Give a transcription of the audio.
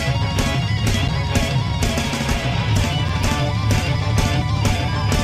(no speech)